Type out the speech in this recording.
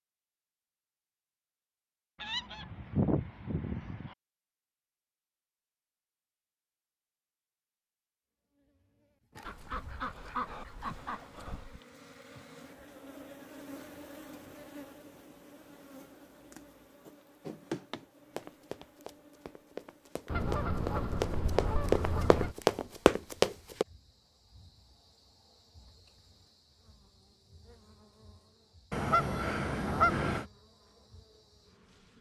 (no speech)